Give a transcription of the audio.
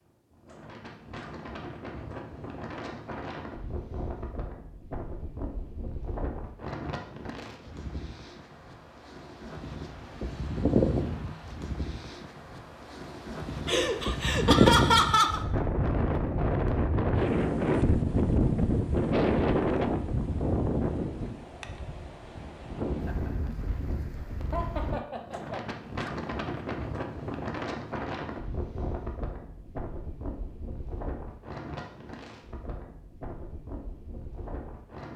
(no speech)